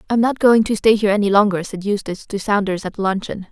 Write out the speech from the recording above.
"I'm not going to stay here any longer," said Eustace to Saunders at luncheon.